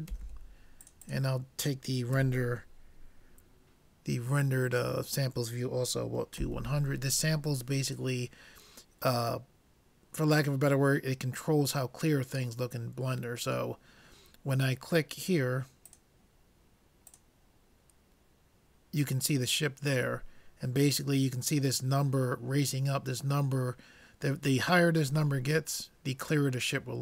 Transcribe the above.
and I'll take the rendered samples view also to 100. This samples basically, for lack of a better word, it controls how clear things look in Blender. So when I click here, you can see the ship there, and basically you can see this number racing up. This number, the higher this number gets, the clearer the ship will look.